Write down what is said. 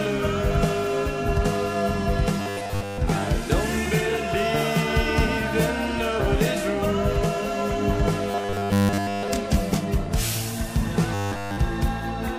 (no speech)